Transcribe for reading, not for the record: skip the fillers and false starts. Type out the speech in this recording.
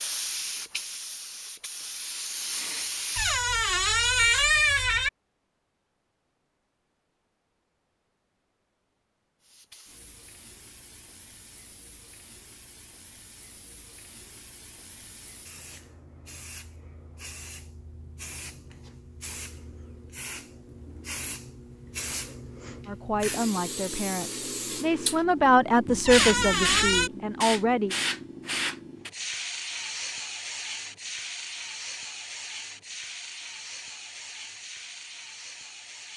Are quite unlike their parents. They swim about at the surface of the sea and already